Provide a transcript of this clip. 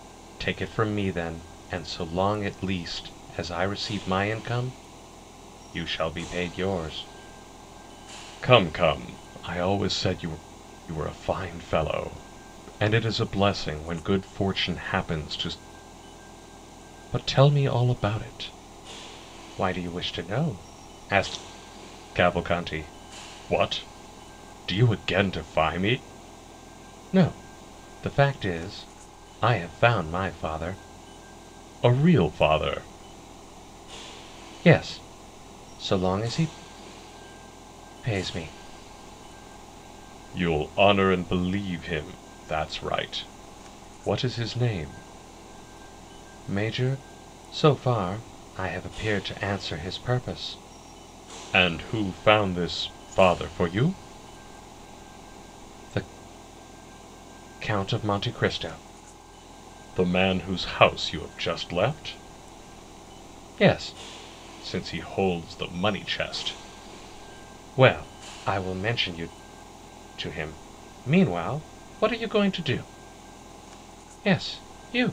Take it from me then, and so long at least as I receive my income, you shall be paid yours." "Come, come, I always said you were a fine fellow, and it is a blessing when good fortune happens to... But tell me all about it." "Why do you wish to know?" asked Cavalcanti. "What? Do you again defy me?" "No. The fact is, I have found my father." "A real father?" "Yes, so long as he pays me." "You'll honor and believe him, that's right. What is his name?" "Major, so far I have appeared to answer his purpose." "And who found this father for you?" "The Count of Monte Cristo." "The man whose house you have just left?" "Yes." "Since he holds the money chest." "Well, I will mention you to him. Meanwhile, what are you going to do?" "Yes, you."